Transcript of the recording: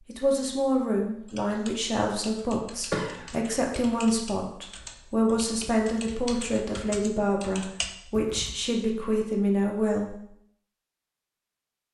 It was a small room, lined with shelves of books, except in one spot, where was suspended a portrait of Lady Barbara, which she bequeathed him in her will.